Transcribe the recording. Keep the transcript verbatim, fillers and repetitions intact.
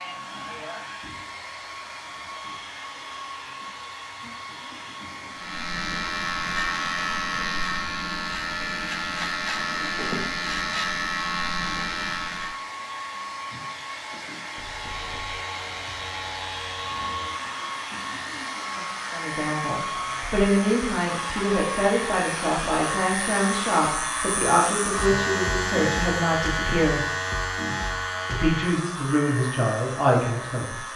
meantime, Peter had satisfied himself by a glance round the shop that the object of which he was in search had not disappeared. If he chooses to ruin his child, I can't help it.